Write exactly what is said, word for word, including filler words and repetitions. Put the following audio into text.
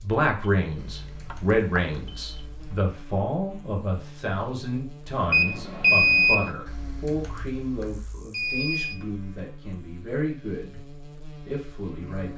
Black rains, red rains, the fall of a thousand tons of butter. Full cream loaf of Danish blue that can be very good if fully ripe.